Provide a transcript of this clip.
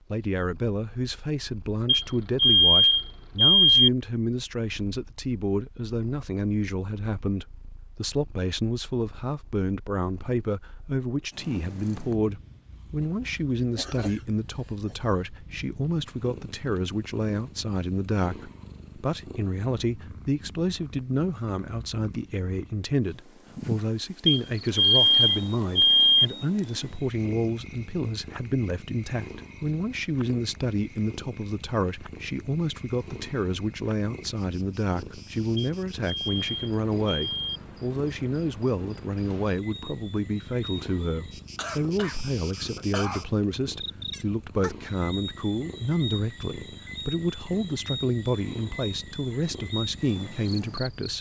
Lady Arabella, whose face had blanched to a deadly white, now resumed her ministrations at the tea board as though nothing unusual had happened. The slop basin was full of half burned brown paper over which tea had been poured. When once she was in the study in the top of the turret she almost forgot the terrors which lay outside in the dark. But in reality the explosive did no harm outside the area intended, although 16 acres of rock had been mined and only the supporting walls and pillars had been left intact. When once she was in the study in the top of the turret she almost forgot the terrors which lay outside in the dark. She will never attack when she can run away, although she knows well that running away would probably be fatal to her. They were all pale except the old diplomatist, who looked both calm and cool. None directly, but it would hold the struggling body in place till the rest of my scheme came into practice.